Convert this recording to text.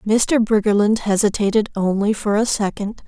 Mr. Briggerland hesitated only for a second.